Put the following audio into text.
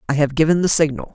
I have given the signal.